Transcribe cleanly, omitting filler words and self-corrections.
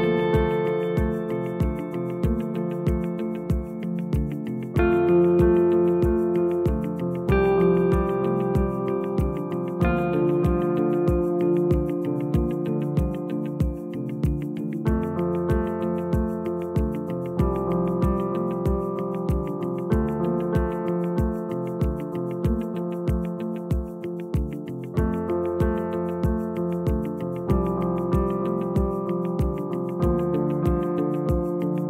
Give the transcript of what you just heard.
(no speech)